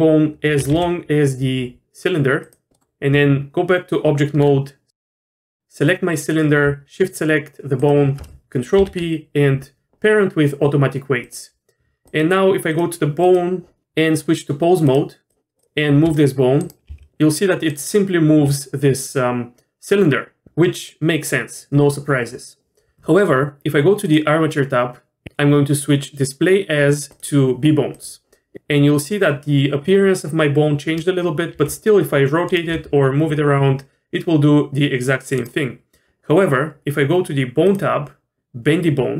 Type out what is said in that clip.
on as long as the cylinder, and then go back to object mode, select my cylinder, shift select the bone, Control P, and parent with automatic weights. And now if I go to the bone and switch to pose mode and move this bone, you'll see that it simply moves this cylinder, which makes sense, no surprises. However, if I go to the armature tab, I'm going to switch display as to B-bones. And you'll see that the appearance of my bone changed a little bit, but still if I rotate it or move it around, it will do the exact same thing. However, if I go to the bone tab, bendy bone,